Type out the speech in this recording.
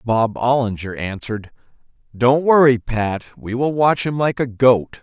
Bob Ollinger answered, "Don't worry, Pat. We will watch him like a goat."